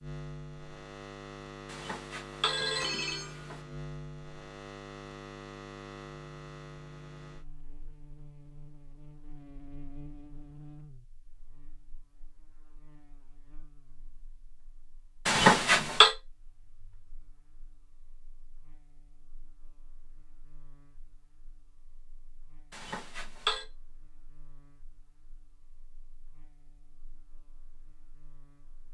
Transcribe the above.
(no speech)